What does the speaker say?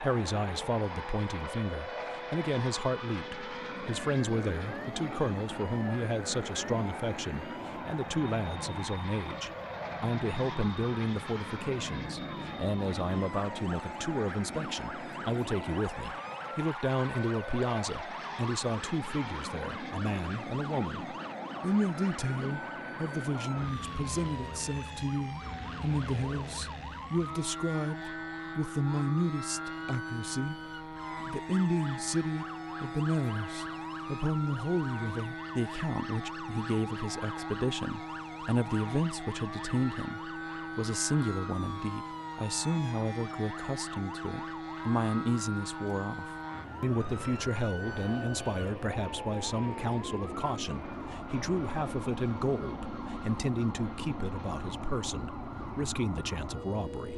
Harry's eyes followed the pointing finger, and again his heart leaped. His friends were there, the 2 colonels for whom he had such a strong affection, and the 2 lads of his own age. I am to help in building the fortifications, and as I am about to make a tour of inspection, I will take you with me. He looked down into a piazza, and he saw 2 figures there, a man and a woman. In your detail of the vision which presented itself to you amid the hills, you have described, with the minutest accuracy, the Indian city of Benares upon the Holy River. The account which he gave of his expedition, and of the events which had detained him, was a singular one indeed. I soon, however, grew accustomed to it, and my uneasiness wore off. In what the future held, and inspired perhaps by some counsel of caution, he drew half of it in gold, intending to keep it about his person, risking the chance of robbery.